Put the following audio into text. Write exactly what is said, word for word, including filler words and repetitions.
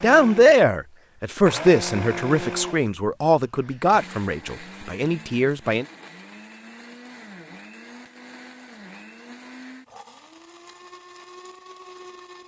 Down there!" At first this and her terrific screams were all that could be got from Rachel. By any tears, by any...